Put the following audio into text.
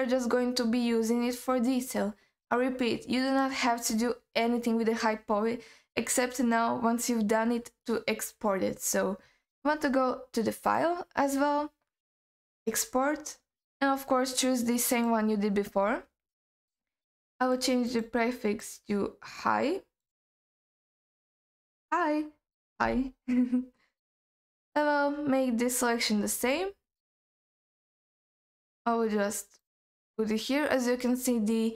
We're just going to be using it for detail. I repeat, you do not have to do anything with the HiPoly except now once you've done it to export it. So you want to go to the file as well, export, and of course choose the same one you did before. I will change the prefix to hi. I will make this selection the same. I will just put it here. As you can see, the